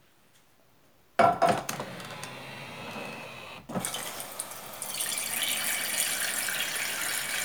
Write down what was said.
(no speech)